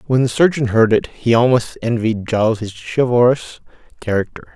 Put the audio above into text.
When the surgeon heard it, he almost envied Giles his chivalrous character.